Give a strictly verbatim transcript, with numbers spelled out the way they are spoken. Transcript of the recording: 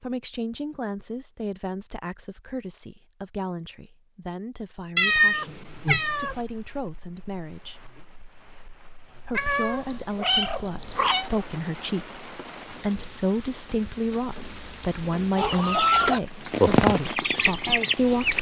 From exchanging glances, they advanced to acts of courtesy, of gallantry, then to fiery passion, to plighting troth and marriage. Her pure and eloquent blood spoke in her cheeks, and so distinctly wrought that one might almost say her body fought. He walked